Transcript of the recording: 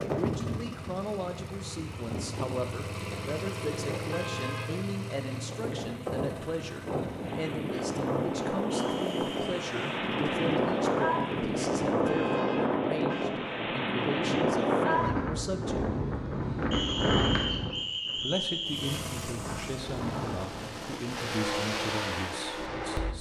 rigidly chronological sequence, however, better fits a collection aiming at instruction than at pleasure, and the wisdom which comes through pleasure within each book of pieces have therefore been arranged in gradations of feeling or subject. Blessed the infant who Saint Nicholas, who introduced me to the youths.